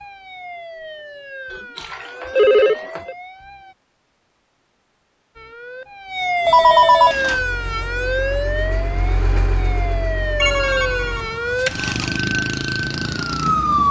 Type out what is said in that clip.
(no speech)